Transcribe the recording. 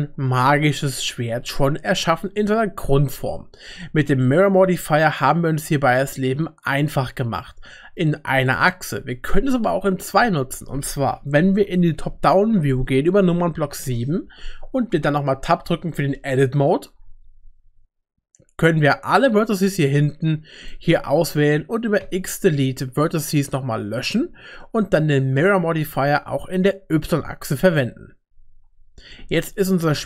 magisches Schwert schon erschaffen in seiner Grundform. Mit dem Mirror Modifier haben wir uns hierbei das Leben einfach gemacht. In einer Achse. Wir können es aber auch in zwei nutzen. Und zwar, wenn wir in die Top-Down-View gehen über Nummernblock 7 und wir dann nochmal Tab drücken für den Edit-Mode, können wir alle Vertices hier hinten hier auswählen und über X-Delete Vertices nochmal löschen und dann den Mirror Modifier auch in der Y-Achse verwenden. Jetzt ist unser